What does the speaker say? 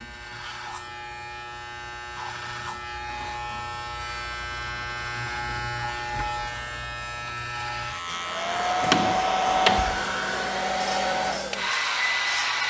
(no speech)